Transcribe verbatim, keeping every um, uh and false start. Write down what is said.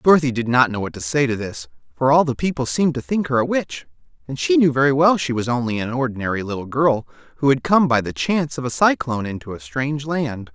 Dorothy did not know what to say to this, for all the people seemed to think her a witch, and she knew very well she was only an ordinary little girl who had come by the chance of a cyclone into a strange land.